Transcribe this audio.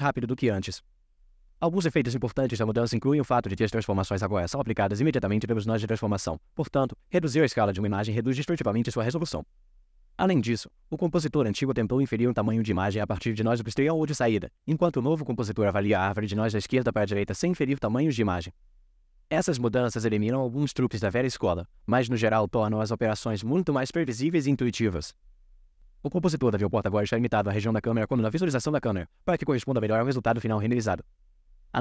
rápido do que antes. Alguns efeitos importantes da mudança incluem o fato de que as transformações agora são aplicadas imediatamente pelos nós de transformação. Portanto, reduzir a escala de uma imagem reduz destrutivamente sua resolução. Além disso, o compositor antigo tentou inferir um tamanho de imagem a partir de nós do exterior ou de saída, enquanto o novo compositor avalia a árvore de nós da esquerda para a direita sem inferir tamanhos de imagem. Essas mudanças eliminam alguns truques da velha escola, mas no geral tornam as operações muito mais previsíveis e intuitivas. O compositor da viewport agora está limitado à região da câmera como na visualização da câmera, para que corresponda melhor ao resultado final renderizado.